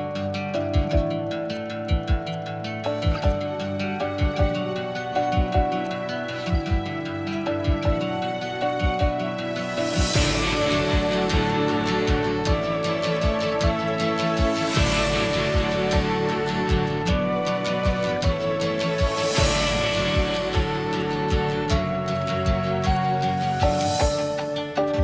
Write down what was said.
(no speech)